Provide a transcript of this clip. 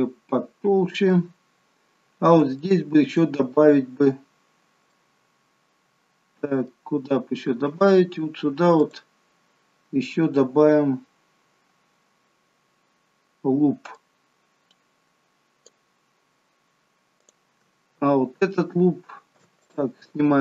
потолще. А вот здесь бы еще добавить бы. Так, куда бы еще добавить? Вот сюда вот еще добавим луп. А вот этот луп, так, снимаем.